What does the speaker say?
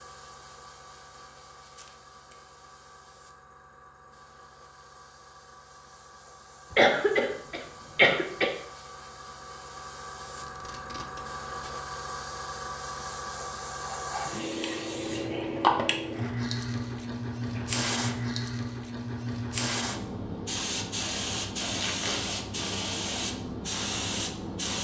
(no speech)